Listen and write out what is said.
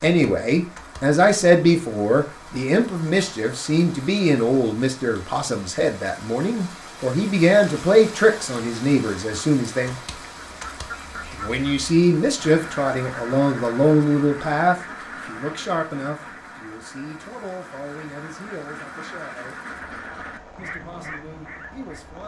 Anyway, as I said before, the imp of mischief seemed to be in old Mr. Possum's head that morning, for he began to play tricks on his neighbors as soon as they... When you see mischief trotting along the lone little path, if you look sharp enough, you will see trouble following at his heels like a shadow. Mr. Possum knew he was flying.